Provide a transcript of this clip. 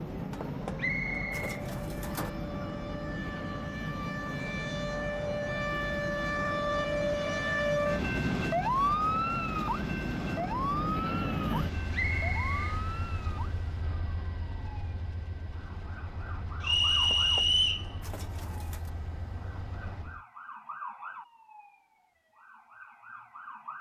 (no speech)